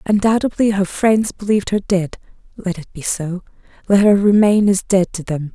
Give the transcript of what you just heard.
Undoubtedly her friends believed her dead. Let it be so. Let her remain as dead to them.